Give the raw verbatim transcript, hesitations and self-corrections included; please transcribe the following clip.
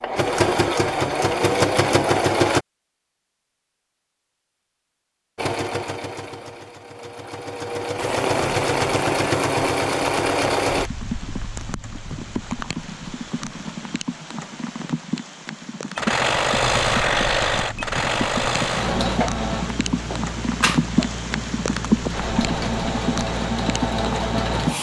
(no speech)